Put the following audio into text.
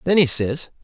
Then he says,